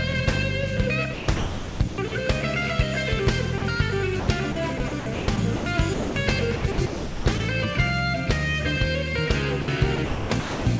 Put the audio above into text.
(no speech)